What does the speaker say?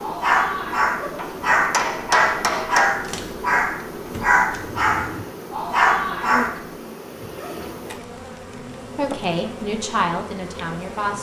Okay, new child in a town near Boston.